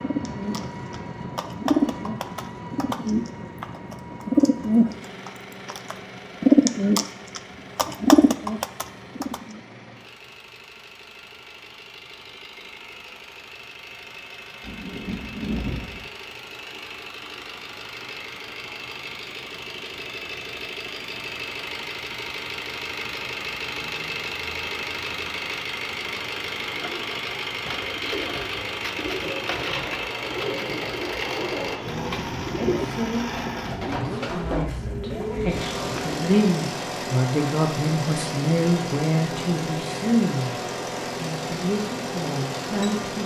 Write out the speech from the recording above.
But the goblin was nowhere to be seen.